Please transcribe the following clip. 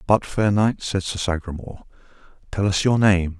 "But, fair knight," said Sir Sagramore, "tell us your name,